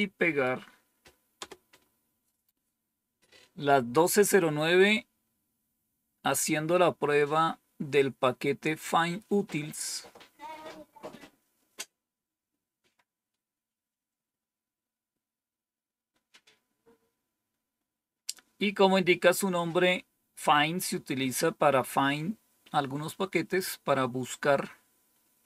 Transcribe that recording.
y pegar las 1209 haciendo la prueba del paquete Find Utils. Y como indica su nombre, Find se utiliza para find algunos paquetes, para buscar